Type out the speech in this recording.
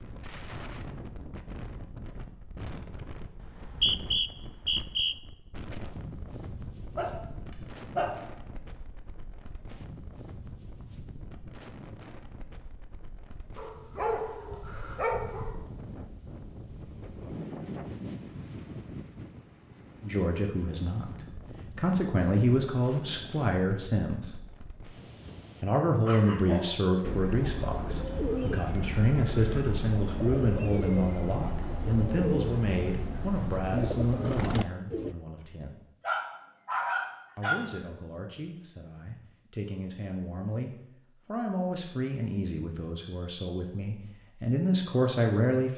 Georgia who has not. Consequently, he was called Squire Sims. An auger hole in the breech served for a grease box. A cotton string assisted a single screw in holding on the lock, and the thimbles were made, one of brass, one of iron, and one of tin. "How is it, Uncle Archie?" said I, taking his hand warmly, for I am always free and easy with those who are so with me, and in this course I rarely